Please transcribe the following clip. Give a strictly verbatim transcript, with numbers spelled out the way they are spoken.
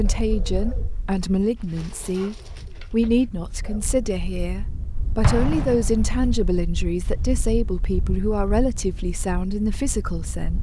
contagion and malignancy we need not consider here, but only those intangible injuries that disable people who are relatively sound in the physical sense.